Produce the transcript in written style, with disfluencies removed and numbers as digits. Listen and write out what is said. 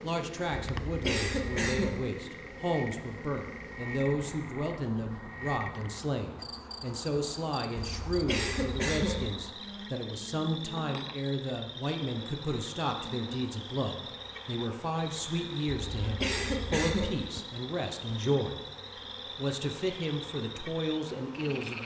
Large tracts of woodlands were laid waste, homes were burnt, and those who dwelt in them robbed and slain. And so sly and shrewd were the Redskins that it was some time ere the white men could put a stop to their deeds of blood. They were 5 sweet years to him, full of peace and rest and joy. Was to fit him for the toils and ills of